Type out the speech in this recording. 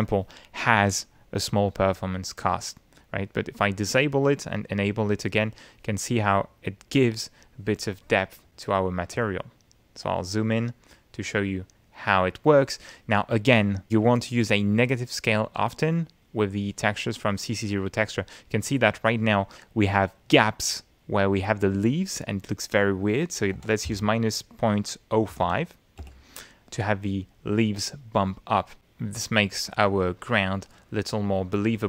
example, has a small performance cost, right? But if I disable it and enable it again, you can see how it gives bits of depth to our material. So I'll zoom in to show you how it works. Now, again, you want to use a negative scale often with the textures from CC0 Texture. You can see that right now we have gaps where we have the leaves and it looks very weird. So let's use -0.05 to have the leaves bump up. This makes our ground a little more believable.